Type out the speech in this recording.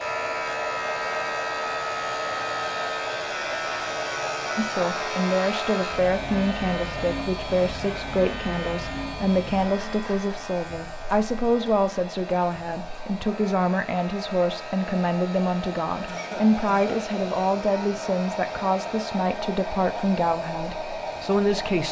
Also, and there stood a fair clean candlestick, which bare 6 great candles, and the candlestick was of silver. I suppose well, said Sir Galahad, and took his armour and his horse, and commended them unto God. And pride is head of all deadly sins that caused this knight to depart from Galahad. So in this case,